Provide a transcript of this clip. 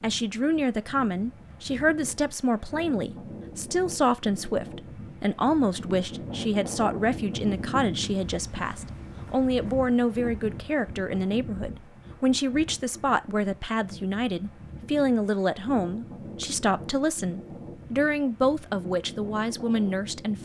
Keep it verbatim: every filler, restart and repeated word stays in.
As she drew near the common, she heard the steps more plainly, still soft and swift, and almost wished she had sought refuge in the cottage she had just passed, only it bore no very good character in the neighborhood. When she reached the spot where the paths united, feeling a little at home, she stopped to listen, during both of which the wise woman nursed and